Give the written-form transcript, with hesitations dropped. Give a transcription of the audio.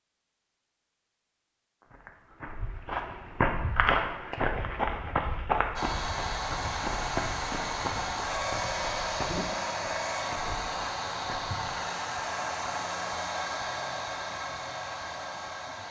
(no speech)